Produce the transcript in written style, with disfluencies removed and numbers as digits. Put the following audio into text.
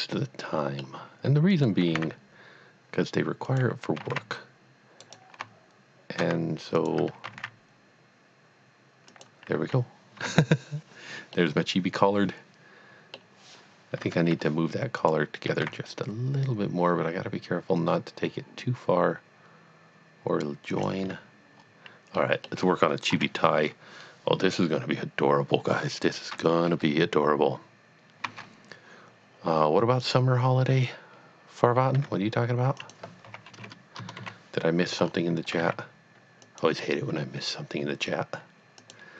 of the time. And the reason being because they require it for work. And so, there we go. There's my chibi collard. I think I need to move that collar together just a little bit more, but I gotta be careful not to take it too far or it'll join. Alright, let's work on a chibi tie. Oh, this is gonna be adorable, guys. This is gonna be adorable. What about summer holiday? Farvaten, what are you talking about? Did I miss something in the chat? I always hate it when I miss something in the chat.